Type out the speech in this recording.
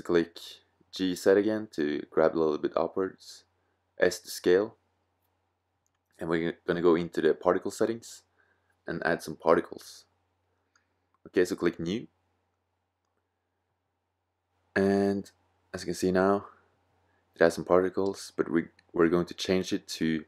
Click G set again to grab a little bit upwards, S to scale, and we're going to go into the particle settings and add some particles. Okay, so click New, and as you can see now, it has some particles, but we're going to change it to